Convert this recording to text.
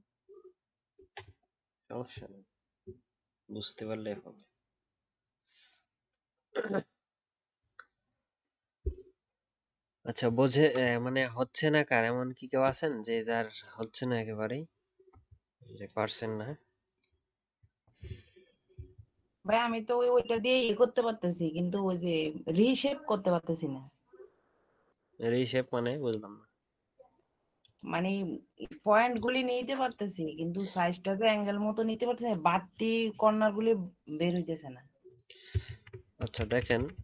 সমস্যা নেই, বুঝতে পারলে হবে। আচ্ছা, বোঝে মানে হচ্ছে না কার, এমন কি কেউ আছেন যে যার হচ্ছে না একেবারেই, যে পারছেন না? ভাই আমি তো ওইটা দিয়ে করতে পারতেছি, কিন্তু ওই যে রিশেপ করতে পারতেছি না। রিশেপ মানে বুঝলাম না। মানে পয়েন্ট গুলি নিতে পারতেছি, কিন্তু সাইজটা যে অ্যাঙ্গেল মতো নিতে পারতেছি না, বাড়তি কর্নার গুলি বের হইতেছে না। আচ্ছা দেখেন,